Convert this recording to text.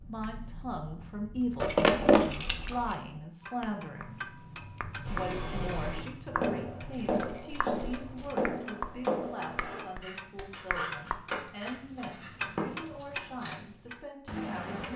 My tongue from evil refrains, lying and slandering. What is more, she took great pains to teach these words for big class Sunday school children, and next, rain or shine, to spend 2 hours